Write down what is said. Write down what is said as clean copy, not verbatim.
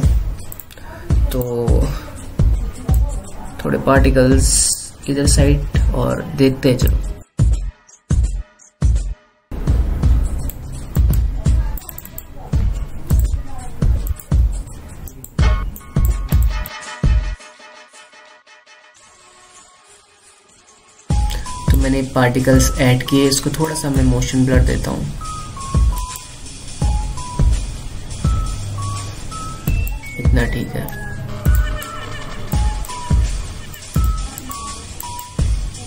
तो थोड़े पार्टिकल्स इधर साइड और देखते हैं चलो। तो मैंने पार्टिकल्स ऐड किए, इसको थोड़ा सा मैं मोशन ब्लर देता हूँ। इतना ठीक है।